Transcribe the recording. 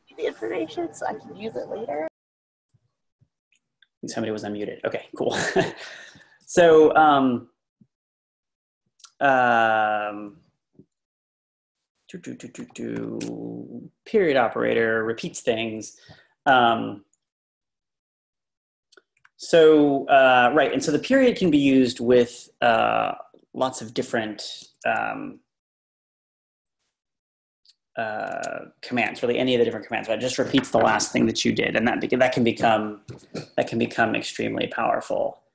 the information so I can use it later. Somebody was unmuted. Okay, cool. So, period operator repeats things. Right, and so the period can be used with lots of different commands, really any of the different commands, but it just repeats the last thing that you did, and that can become extremely powerful.